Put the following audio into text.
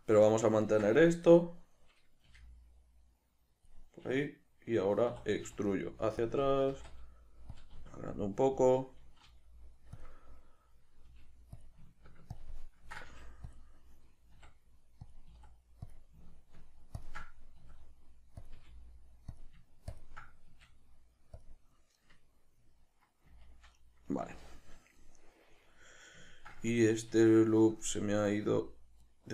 Pero vamos a mantener esto. Por ahí. Y ahora extruyo hacia atrás. Agrando un poco. Vale. Y este loop se me ha ido